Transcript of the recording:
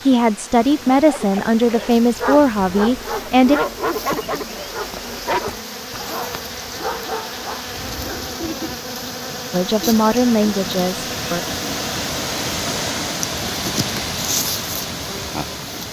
He had studied medicine under the famous Boerhaave, and of the modern languages.